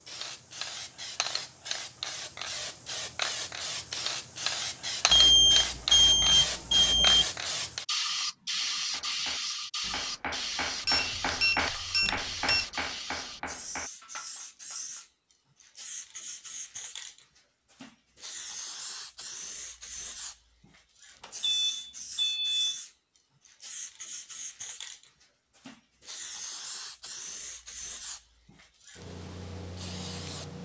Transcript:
(no speech)